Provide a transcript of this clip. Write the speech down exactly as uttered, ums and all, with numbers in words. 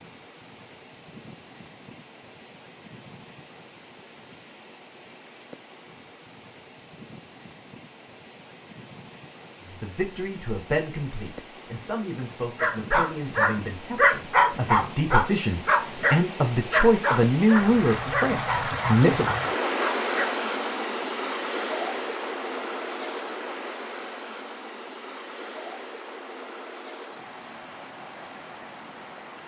The victory to have been complete, and some even spoke of Napoleon's having been captured, of his deposition, and of the choice of a new ruler for France, Nicholas.